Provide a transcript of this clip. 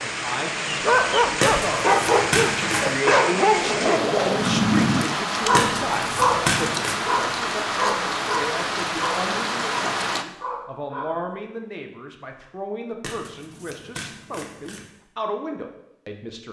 Of alarming the neighbors by throwing the person who has just spoken out a window. Mr.